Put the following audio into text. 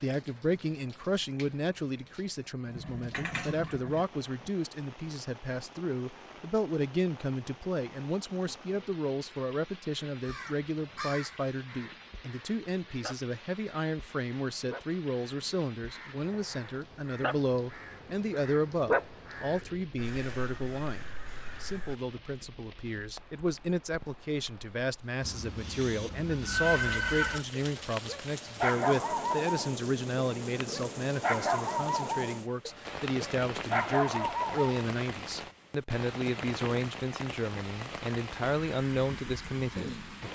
The act of breaking and crushing would naturally decrease the tremendous momentum, but after the rock was reduced and the pieces had passed through, the belt would again come into play, and once more speed up the rolls for a repetition of their regular prize-fighter duty. In the two end pieces of a heavy iron frame were set 3 rolls or cylinders, one in the center, another below, and the other above, all 3 being in a vertical line. Simple though the principle appears, it was in its application to vast masses of material and in the solving of great engineering problems connected therewith that Edison's originality made itself manifest in the concentrating works that he established in New Jersey early in the 90s. Independently of these arrangements in Germany, and entirely unknown to this committee,